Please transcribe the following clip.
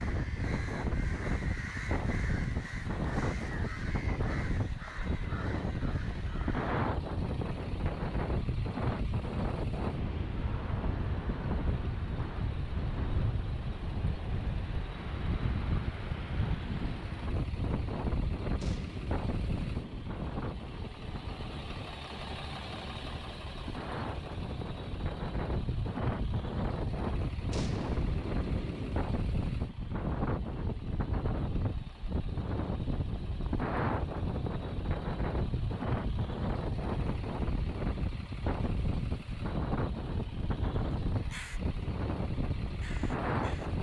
(no speech)